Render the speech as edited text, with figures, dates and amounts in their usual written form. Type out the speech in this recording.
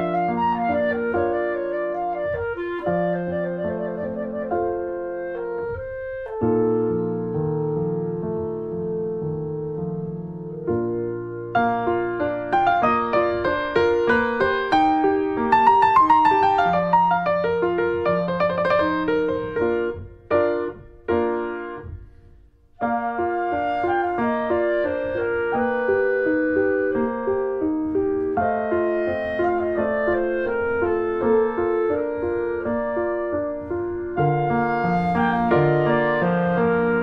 (no speech)